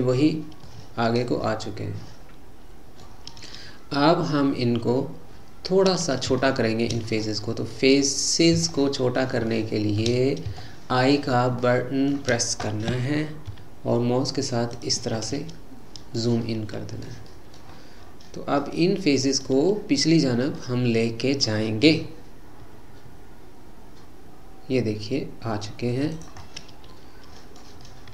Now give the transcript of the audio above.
वही आगे को आ चुके हैं। अब हम इनको थोड़ा सा छोटा करेंगे इन फेसेस को। तो फेसेस को छोटा करने के लिए आई का बटन प्रेस करना है और माउस के साथ इस तरह से जूम इन कर देना है। तो अब इन फेसेस को पिछली जानब हम लेके जाएंगे। ये देखिए आ चुके हैं।